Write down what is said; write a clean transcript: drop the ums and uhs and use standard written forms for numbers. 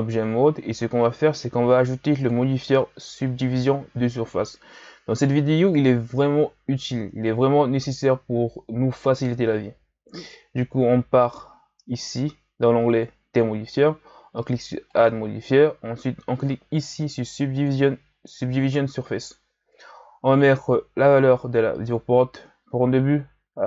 objet mode, et ce qu'on va faire, c'est qu'on va ajouter le modifier subdivision de surface. Dans cette vidéo, il est vraiment utile, il est vraiment nécessaire pour nous faciliter la vie. Du coup, on part ici dans l'onglet des modifiers, on clique sur Add Modifier, ensuite on clique ici sur Subdivision Surface. On va mettre la valeur de la viewport pour un début